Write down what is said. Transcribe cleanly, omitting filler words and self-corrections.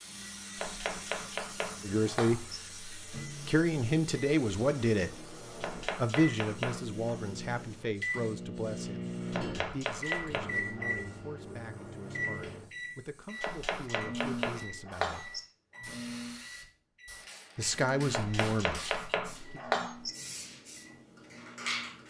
Vigorously. Carrying him today was what did it. A vision of Mrs. Waldron's happy face rose to bless him. The exhilaration of the morning forced back into his heart, with a comfortable feeling of good business about it. The sky was enormous.